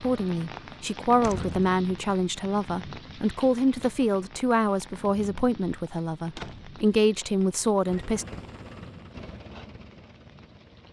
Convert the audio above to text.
Accordingly, she quarrelled with the man who challenged her lover, and called him to the field 2 hours before his appointment with her lover, engaged him with sword and pistol.